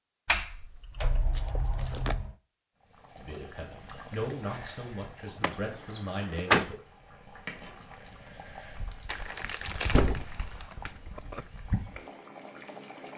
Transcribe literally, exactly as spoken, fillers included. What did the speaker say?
Bit of heaven. No, not so much as the breath from my name.